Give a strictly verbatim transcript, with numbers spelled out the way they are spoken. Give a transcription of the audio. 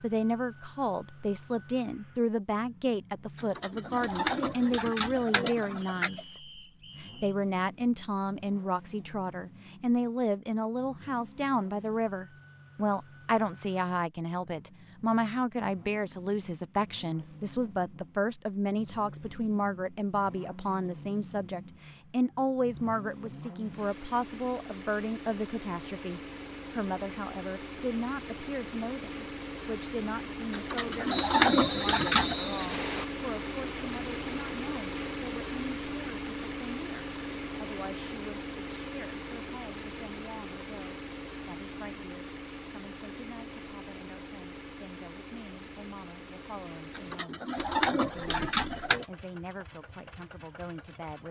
but they never called. They slipped in through the back gate at the foot of the garden, and they were really very nice. They were Nat and Tom and Roxy Trotter, and they lived in a little house down by the river. Well, I don't see how I can help it. Mama, how could I bear to lose his affection? This was but the first of many talks between Margaret and Bobby upon the same subject, and always Margaret was seeking for a possible averting of the catastrophe. Her mother, however, did not appear to know them, which did not seem so very to Margaret after all, for of course the mother did not know there were any stairs people so near. Otherwise she would have shared her home with them long ago. That is right, dears. Come and say goodnight to Papa and our friends, then go with me, and Mama will follow him to home. As they never feel quite comfortable going to bed with